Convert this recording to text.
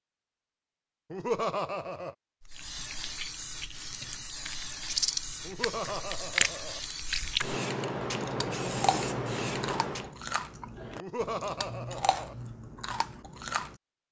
(no speech)